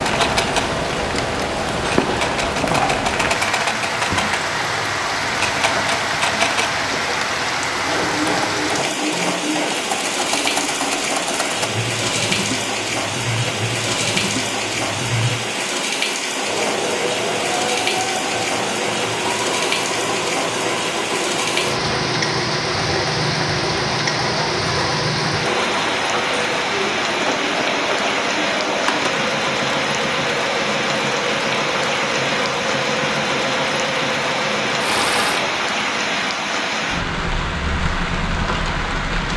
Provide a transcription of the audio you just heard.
(no speech)